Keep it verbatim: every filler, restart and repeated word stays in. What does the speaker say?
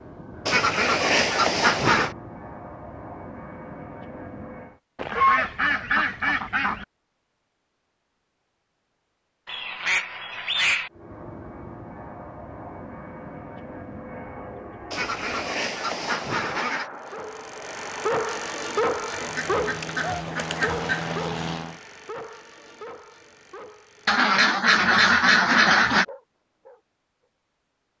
(no speech)